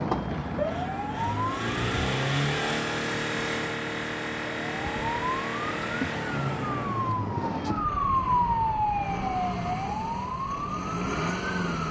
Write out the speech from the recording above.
(no speech)